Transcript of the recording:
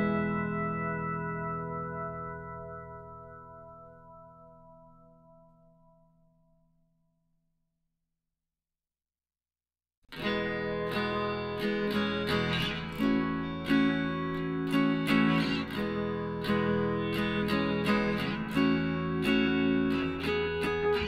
(no speech)